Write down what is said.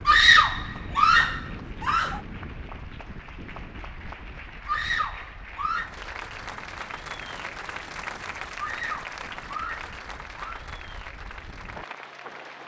(no speech)